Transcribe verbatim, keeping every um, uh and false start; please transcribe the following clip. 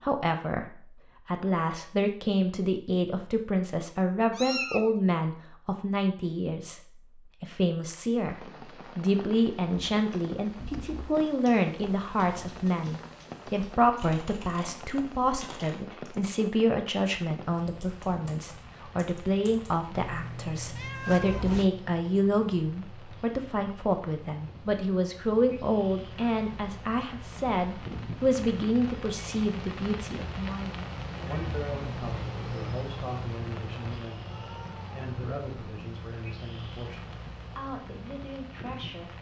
However, at last there came to the aid of the princess a reverend old man of ninety years, a famous seer, deeply and gently and pitifully learned in the hearts of men, yet proper to pass too positive and severe a judgment on the performance, or the playing of the actors, whether to make a eulogium, or to find fault with them. But he was growing old, and, as I have said, he was beginning to perceive the beauty of Margaret. One barrel and powder, their whole stock of ammunition and, and their other provisions were in the same proportion. Ah, the glittering treasure!